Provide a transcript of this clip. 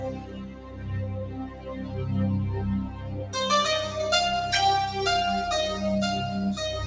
(no speech)